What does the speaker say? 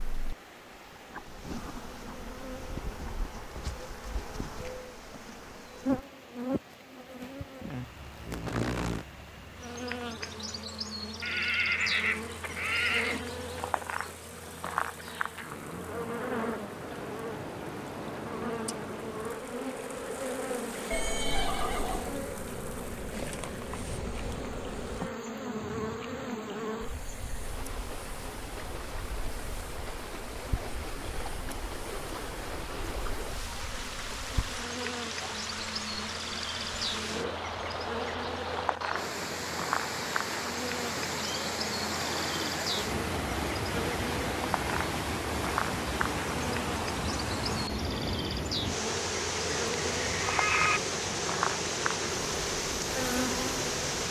(no speech)